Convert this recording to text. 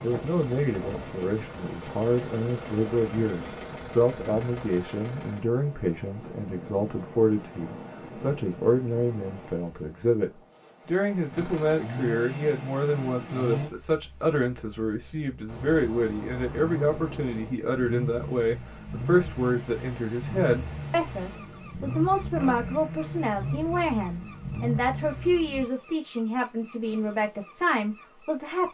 There's no negative exploration. It is hard, earnest labor of years, self-abnegation, enduring patience, and exalted fortitude, such as ordinary men fail to exhibit. During his diplomatic career, he had more than once noticed that such utterances were received as very witty, and at every opportunity he uttered in that way the first words that entered his head. Bessus was the most remarkable personality in Wareham, and that her few years of teaching happened to be in Rebecca's time was the happiest.